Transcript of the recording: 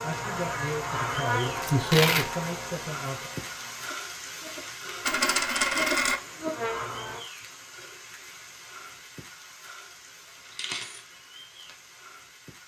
After that, you share the sides that are out.